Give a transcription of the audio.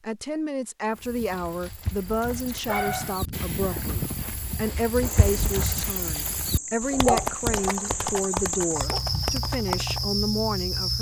At 10 minutes after the hour, the buzz and chatter stopped abruptly, and every face was turned. Every neck craned toward the door to finish on the morning of her